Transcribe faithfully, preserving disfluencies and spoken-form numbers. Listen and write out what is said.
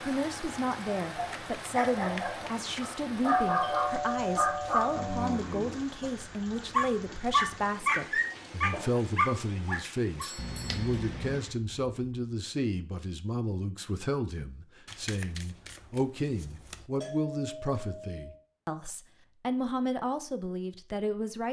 The nurse was not there, but suddenly, as she stood weeping, her eyes fell upon the golden case in which lay the precious basket. And he fell to buffeting his face, and would have cast himself into the sea, but his Mamelukes withheld him, saying, O king, what will this profit thee? Else. And Muhammad also believed that it was right